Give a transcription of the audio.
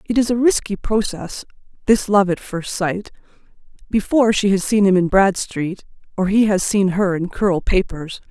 It is a risky process, this love at first sight. Before she has seen him in Bradstreet, or he has seen her in curl papers,